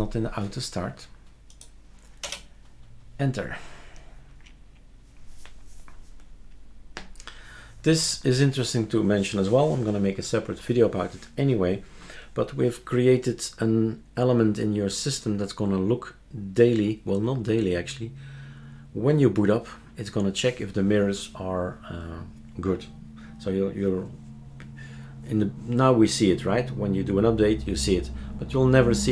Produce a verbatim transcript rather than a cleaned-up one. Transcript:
not in auto start. Enter. This is interesting to mention as well. I'm going to make a separate video about it anyway, but we've created an element in your system that's going to look daily, well not daily actually, when you boot up, it's going to check if the mirrors are uh, good. So you're, you're in the, now we see it, right? When you do an update, you see it, but you'll never see